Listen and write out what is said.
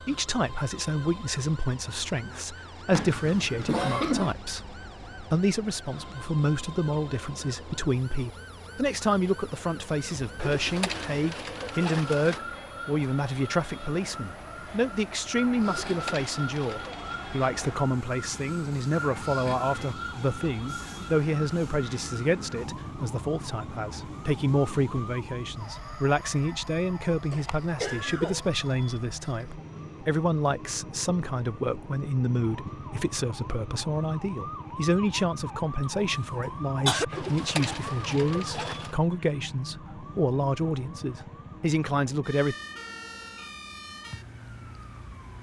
Each type has its own weaknesses and points of strengths, as differentiated from other types, and these are responsible for most of the moral differences between people. The next time you look at the front faces of Pershing, Haig, Hindenburg, or even that of your traffic policeman, note the extremely muscular face and jaw. He likes the commonplace things and is never a follower after the thing, though he has no prejudices against it, as the fourth type has. Taking more frequent vacations, relaxing each day and curbing his pugnacity should be the special aims of this type. Everyone likes some kind of work when in the mood, if it serves a purpose or an ideal. His only chance of compensation for it lies in its use before juries, congregations, or large audiences. He's inclined to look at everything